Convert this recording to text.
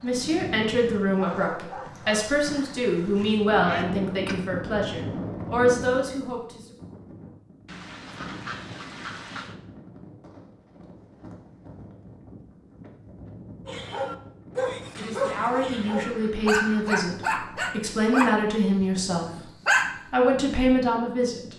Monsieur entered the room abruptly, as persons do who mean well and think they confer pleasure, or as those who hope to support. It is the hour he usually pays me a visit. Explain the matter to him yourself. I went to pay Madame a visit.